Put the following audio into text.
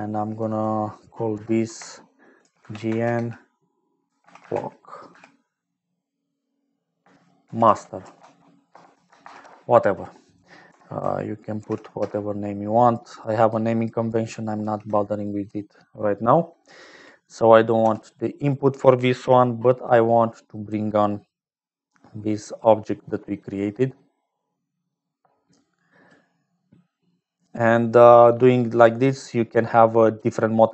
and I'm gonna call this GN clock master, whatever. You can put whatever name you want. I have a naming convention. I'm not bothering with it right now. So I don't want the input for this one, but I want to bring on this object that we created. And doing like this, you can have a different mode